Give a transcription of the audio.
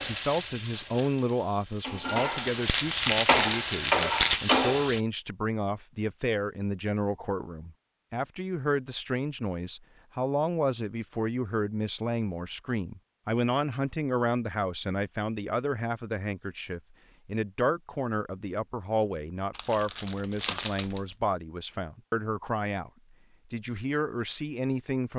He felt that his own little office was altogether too small for the occasion, and so arranged to bring off the affair in the general courtroom. After you heard the strange noise, how long was it before you heard Miss Langmore scream? I went on hunting around the house, and I found the other half of the handkerchief in a dark corner of the upper hallway, not far from where Mrs. Langmore's body was found. I heard her cry out. Did you hear or see anything from